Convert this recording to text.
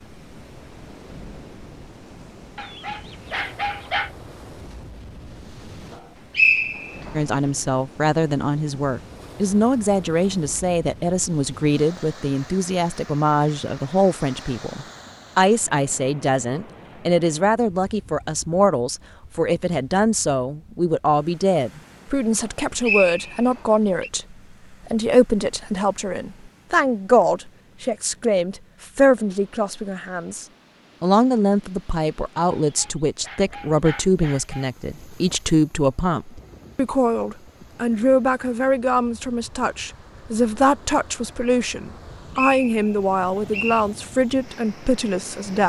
On himself rather than on his work. It is no exaggeration to say that Edison was greeted with the enthusiastic homage of the whole French people. Ice, I say, doesn't, and it is rather lucky for us mortals, for if it had done so, we would all be dead. Prudence had kept her word and not gone near it, and he opened it and helped her in. "Thank God!" she exclaimed, fervently clasping her hands. Along the length of the pipe were outlets to which thick rubber tubing was connected, each tube to a pump. Recoiled and drew back her very garments from his touch, as if that touch was pollution, eyeing him the while with a glance frigid and pitiless as death.